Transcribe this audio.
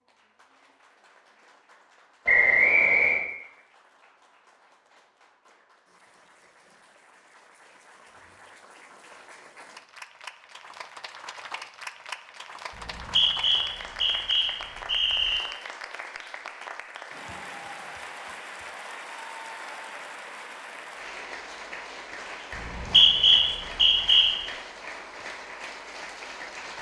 (no speech)